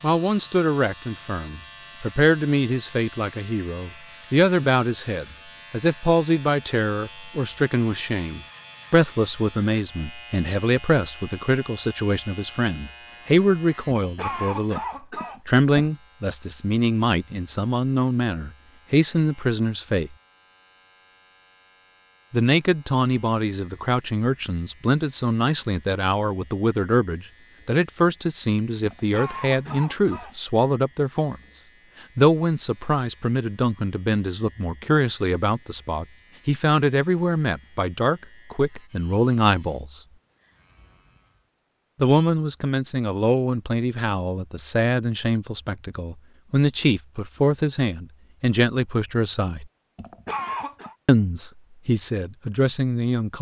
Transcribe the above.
While one stood erect and firm, prepared to meet his fate like a hero, the other bowed his head, as if palsied by terror or stricken with shame. Breathless with amazement, and heavily oppressed with the critical situation of his friend, Heyward recoiled before the look, trembling lest its meaning might, in some unknown manner, hasten the prisoner's fate. The naked, tawny bodies of the crouching urchins blended so nicely at that hour with the withered herbage, that at first it seemed as if the earth had, in truth, swallowed up their forms. Though when surprise permitted Duncan to bend his look more curiously about the spot, he found it everywhere met by dark, quick, and rolling eyeballs. The woman was commencing a low and plaintive howl at the sad and shameful spectacle, when the chief put forth his hand and gently pushed her aside. "Friends," he said, addressing the young